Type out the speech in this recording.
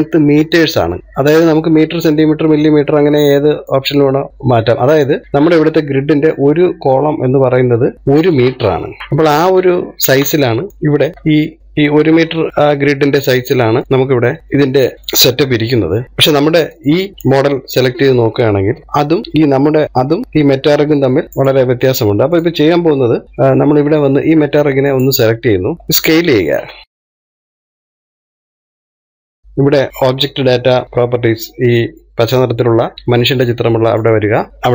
Metres ആണ്. അതായത് നമുക്ക് മീറ്റർ, സെന്റിമീറ്റർ, മില്ലിമീറ്റർ അങ്ങനെ ഏത് ഓപ്ഷനിൽ വേണോ മാറ്റാം. അതായത് നമ്മുടെ ഇവിടുത്തെ ഗ്രിഡിന്റെ ഒരു കോളം എന്ന് പറയുന്നത് 1 മീറ്റർ ആണ്. അപ്പോൾ ആ ഒരു സൈസിലാണ് ഇവിടെ ഈ 1 മീറ്റർ ഗ്രിഡിന്റെ സൈസിലാണ് നമുക്കിവിടെ ഇതിന്റെ സെറ്റപ്പ് ഇരിക്കുന്നത്. പക്ഷെ നമ്മുടെ ഈ മോഡൽ സെലക്ട് ചെയ്ത് നോക്കുകയാണെങ്കിൽ അതും ഈ മെറ്റാറിഗും തമ്മിൽ വളരെ വ്യത്യാസമുണ്ട്. അപ്പൊ ഇപ്പൊ ചെയ്യാൻ പോകുന്നത് നമ്മൾ ഇവിടെ വന്ന് ഈ മെറ്റാറിഗിനെ ഒന്ന് സെലക്ട് ചെയ്യുന്നു, സ്കെയിൽ ചെയ്യുക. ഇവിടെ ഓബ്ജക്റ്റ് ഡാറ്റ പ്രോപ്പർട്ടീസ്, ഈ പച്ച നിറത്തിലുള്ള മനുഷ്യന്റെ ചിത്രമുള്ള അവിടെ വരിക.